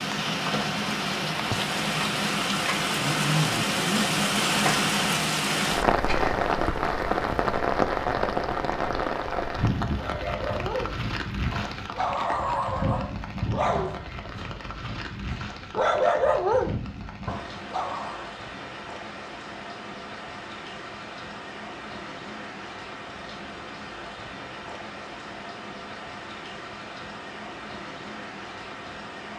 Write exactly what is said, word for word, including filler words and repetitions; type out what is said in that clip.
(no speech)